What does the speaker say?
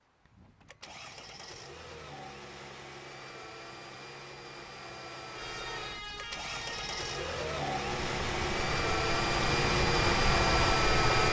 (no speech)